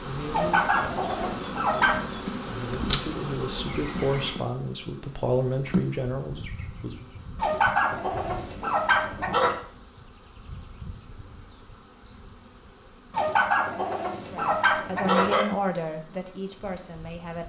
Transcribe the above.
His secret correspondence with the parliamentary generals was Right. As a meeting in order that each person may have